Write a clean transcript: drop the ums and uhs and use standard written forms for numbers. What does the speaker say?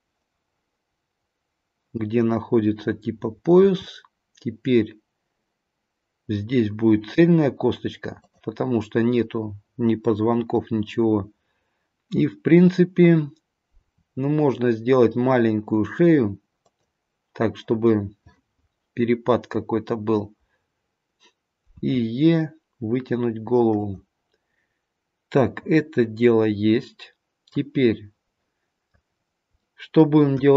где находится типа пояс. Теперь здесь будет цельная косточка, потому что нету ни позвонков, ничего. И в принципе, можно сделать маленькую шею, так чтобы перепад какой-то был. И вытянуть голову. Так, это дело есть. Теперь, что будем делать?